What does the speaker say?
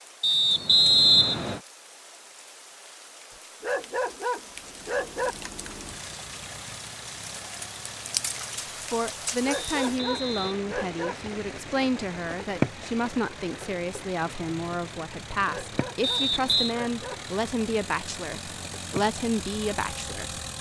For the next time he was alone with Hetty, he would explain to her that she must not think seriously of him or of what had passed. If you trust a man, let him be a bachelor. Let him be a bachelor.